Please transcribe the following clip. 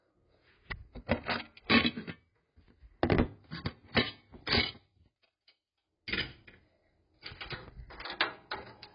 (no speech)